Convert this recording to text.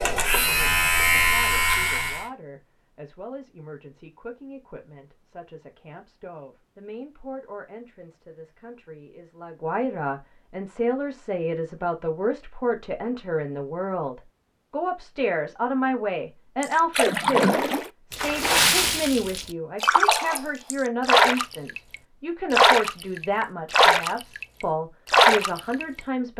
water, as well as emergency cooking equipment such as a camp stove. The main port or entrance to this country is La Guaira, and sailors say it is about the worst port to enter in the world. Go upstairs, out of my way. And Alfred, too. Take Minnie with you. I can't have her here another instant. You can afford to do that much, perhaps. Paul, she is 100 times better.